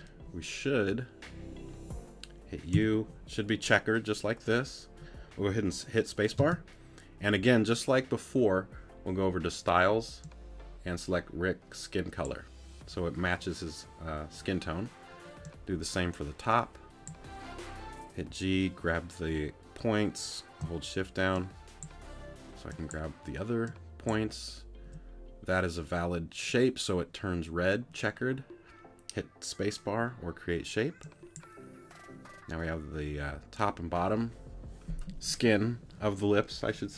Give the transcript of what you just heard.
We should hit U. Should be checkered just like this. We'll go ahead and hit spacebar. And again, just like before, we'll go over to styles and select Rick skin color. So it matches his skin tone. Do the same for the top. Hit G, grab the points, hold shift down. So I can grab the other points. That is a valid shape, so it turns red, checkered. Hit spacebar or create shape. Now we have the top and bottom skin of the lips, I should